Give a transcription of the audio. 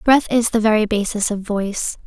Breath is the very basis of voice.